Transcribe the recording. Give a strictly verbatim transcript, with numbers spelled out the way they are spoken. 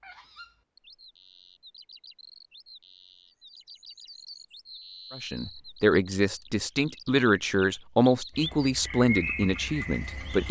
Russian. There exist distinct literatures almost equally splendid in achievement, but